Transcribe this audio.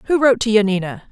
Who wrote to Yanina?